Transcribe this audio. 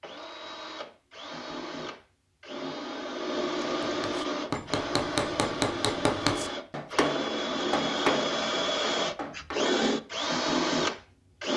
(no speech)